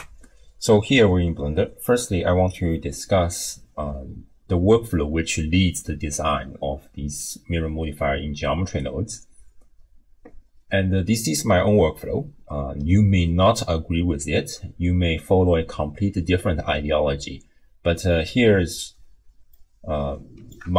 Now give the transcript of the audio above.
So here we're in Blender. Firstly, I want to discuss the workflow which leads the design of these mirror modifier in geometry nodes. And this is my own workflow. You may not agree with it. You may follow a completely different ideology. But here is